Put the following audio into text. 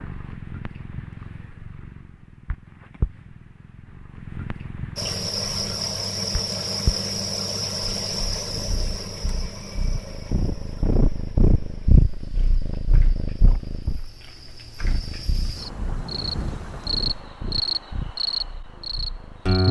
(no speech)